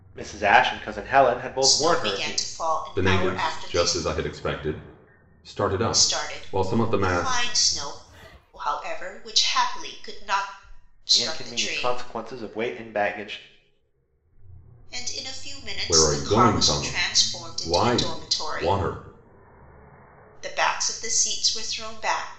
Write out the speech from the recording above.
Mrs. Ashe and Cousin Helen had both warned her. Began to fall an hour after just as I had expected, started up, while some of the fine snow, however, which happily could not struck the train. Consequences of weight and baggage. And in a few minutes, the car was transformed into a dormitory. Water. The backs of the seats were thrown back,